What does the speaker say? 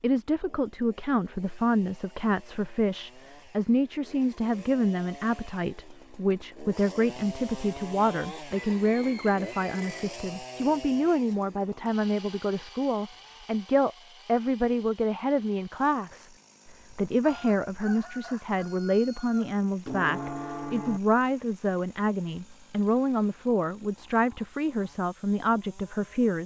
It is difficult to account for the fondness of cats for fish, as nature seems to have given them an appetite, which, with their great antipathy to water, they can rarely gratify unassisted. She won't be new anymore by the time I'm able to go to school, and everybody will get ahead of me in class. That if a hair of her mistress's head were laid upon the animal's back, it would writhe as though in agony, and rolling on the floor, would strive to free herself from the object of her fears.